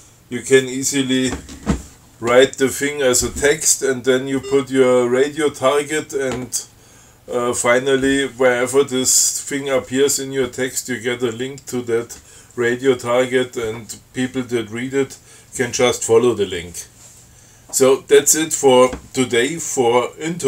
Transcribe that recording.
you can easily write the thing as a text, and then you put your radio target, and finally wherever this thing appears in your text you get a link to that radio target, and people that read it can just follow the link. So that's it for today for Intro.